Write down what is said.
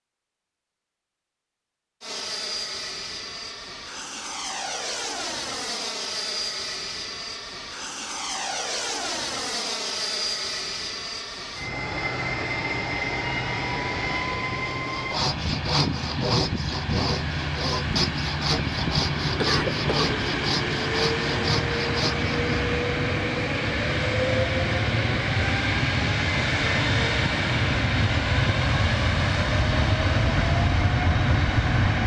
(no speech)